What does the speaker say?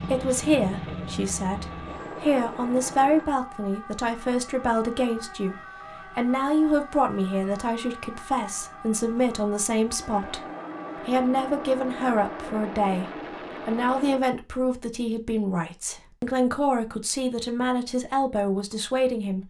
"It was here," she said, "here on this very balcony that I first rebelled against you, and now you have brought me here that I should confess and submit on the same spot." He had never given her up for a day, and now the event proved that he had been right. Glencora could see that a man at his elbow was dissuading him,